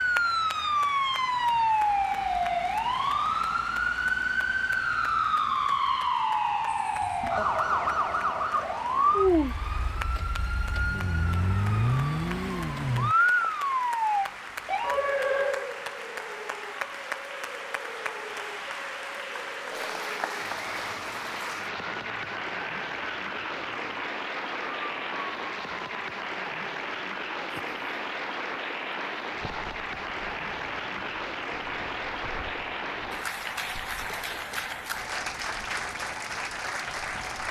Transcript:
(no speech)